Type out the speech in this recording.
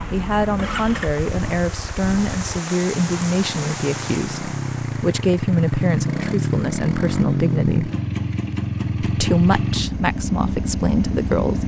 He had, on the contrary, an air of stern and severe indignation with the accused, which gave him an appearance of truthfulness and personal dignity. "Too much," Maximoff explained to the girls.